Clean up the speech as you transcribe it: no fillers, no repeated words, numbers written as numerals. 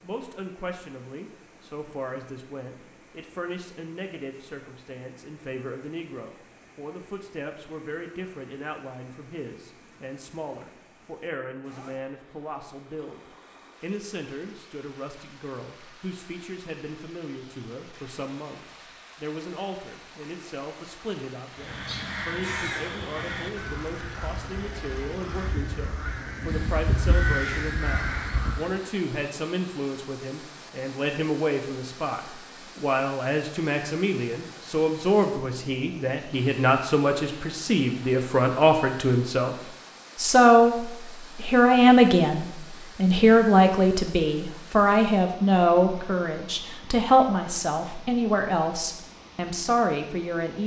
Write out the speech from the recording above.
Most unquestionably, so far as this went, it furnished a negative circumstance in favor of the negro, for the footsteps were very different in outline from his, and smaller, for Aaron was a man of colossal build. In the center stood a rustic girl, whose features had been familiar to her for some months. There was an altar, in itself a splendid object, furnished with every article of the most costly material and workmanship, for the private celebration of mass. One or two had some influence with him, and led him away from the spot; while as to Maximilian, so absorbed was he that he had not so much as perceived the affront offered to himself. So here I am again, and here likely to be, for I have no courage to help myself anywhere else. I am sorry for your uneasiness.